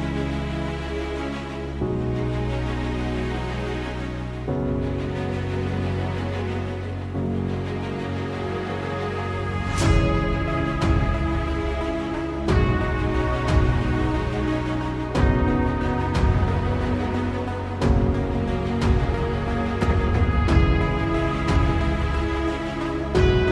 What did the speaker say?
(no speech)